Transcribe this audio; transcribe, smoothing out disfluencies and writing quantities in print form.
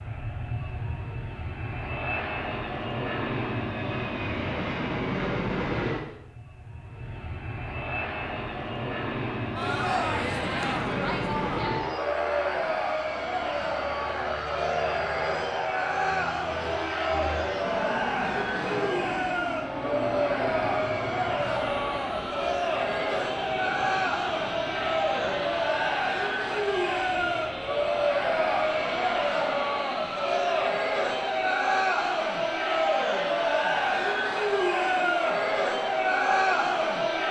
(no speech)